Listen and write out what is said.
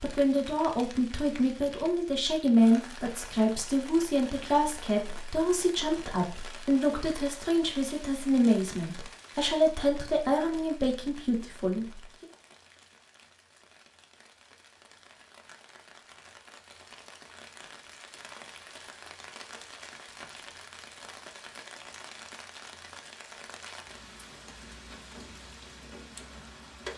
But when the door opened to admit that only the shaggy man, but Scraps, the Woozy and the glass cat, Dorothy jumped up and looked at her strange visitors in amazement. I shall attend to the ironing and baking beautifully.